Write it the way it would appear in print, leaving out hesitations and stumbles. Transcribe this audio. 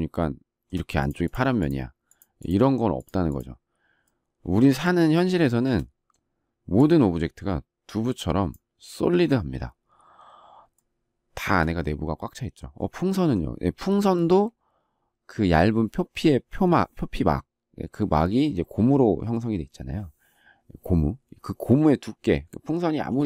그러니까 이렇게 안쪽이 파란 면이야. 이런 건 없다는 거죠. 우리 사는 현실에서는 모든 오브젝트가 두부처럼 솔리드합니다. 다 안에가 내부가 꽉 차 있죠. 풍선은요. 풍선도 그 얇은 표피의 표피막, 그 막이 이제 고무로 형성이 돼 있잖아요. 고무. 그 고무의 두께, 풍선이 아무리